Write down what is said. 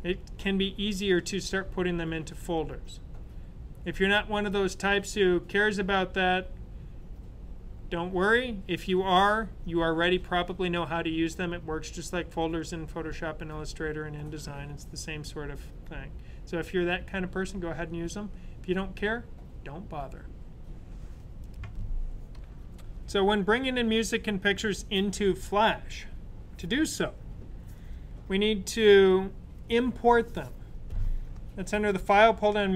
it can be easier to start putting them into folders. If you're not one of those types who cares about that, don't worry. If you already probably know how to use them. It works just like folders in Photoshop and Illustrator and InDesign. It's the same sort of thing. So if you're that kind of person, go ahead and use them. If you don't care, don't bother. So when bringing in music and pictures into Flash, to do so, we need to import them. That's under the File pull-down